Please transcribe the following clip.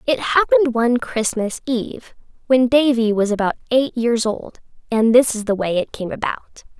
It happened one Christmas Eve, when Davy was about 8 years old, and this is the way it came about.